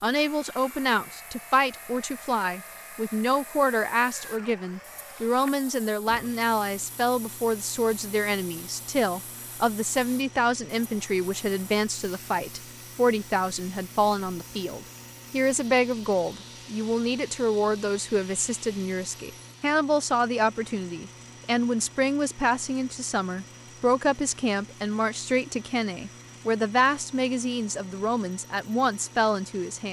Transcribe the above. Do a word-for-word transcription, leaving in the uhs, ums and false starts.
Unable to open out, to fight, or to fly, with no quarter asked or given, the Romans and their Latin allies fell before the swords of their enemies, till, of the seventy thousand infantry which had advanced to the fight, forty thousand had fallen on the field. Here is a bag of gold. You will need it to reward those who have assisted in your escape. Hannibal saw the opportunity, and when spring was passing into summer, broke up his camp and marched straight to Cannae, where the vast magazines of the Romans at once fell into his hands.